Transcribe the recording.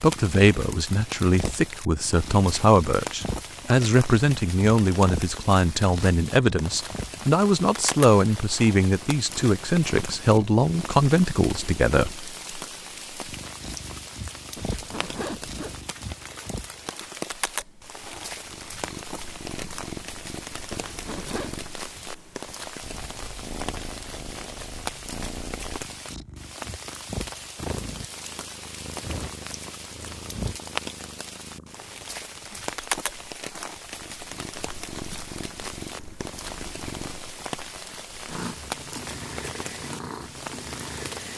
Dr. Weber was naturally thick with Sir Thomas Hawerburch, as representing the only one of his clientele then in evidence, and I was not slow in perceiving that these two eccentrics held long conventicles together.